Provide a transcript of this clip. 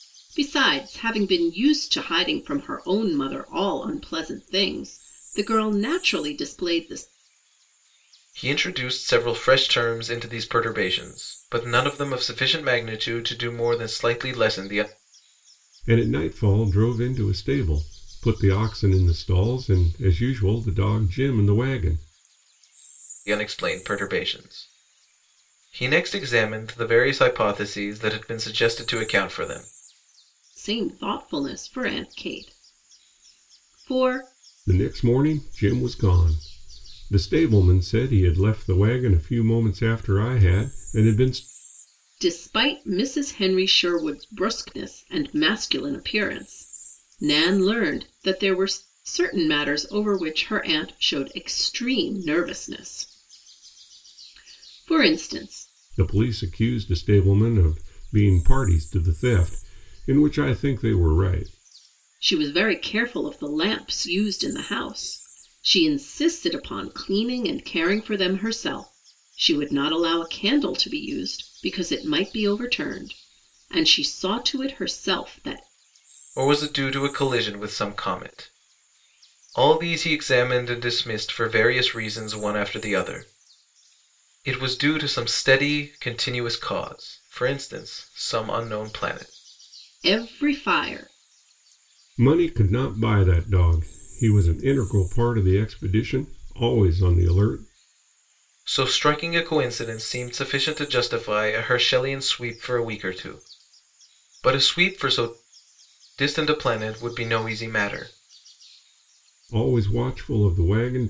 Besides, having been used to hiding from her own mother all unpleasant things, the girl naturally displayed this. He introduced several fresh terms into these perturbations, but none of them of sufficient magnitude to do more than slightly lessen the... And at nightfall drove into a stable, put the oxen in the stalls, and, as usual, the dog Jim in the wagon. The unexplained perturbations. He next examined the various hypotheses that had been suggested to account for them. Same thoughtfulness for Aunt Kate. For the next morning Jim was gone. The stableman said he had left the wagon a few moments after I had, and had been... Despite Mrs. Henry Sherwood's brusqueness and masculine appearance, Nan learned that there were certain matters over which her aunt showed extreme nervousness. For instance, the police accused the stableman of being parties to the theft, in which I think they were right. She was very careful of the lamps used in the house. She insisted upon cleaning and caring for them herself. She would not allow a candle to be used, because it might be overturned, and she saw to it herself that... Or was it due to a collision with some comet? All these he examined and dismissed for various reasons, one after the other. It was due to some steady, continuous cause, for instance, some unknown planet. Every fire. Money could not buy that dog. He was an integral part of the expedition, always on the alert. So striking a coincidence seemed sufficient to justify a Herschelian sweep for a week or two. But a sweep for so distant a planet would be no easy matter. Always watchful of the wagon,